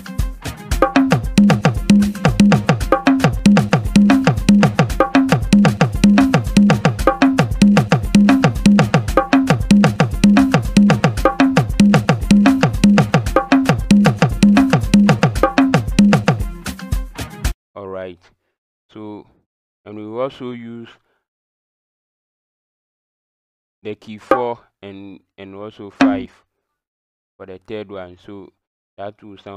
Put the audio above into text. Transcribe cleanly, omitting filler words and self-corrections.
Alright, so and we will also use the key 4 and also 5 for the third one, so that will sound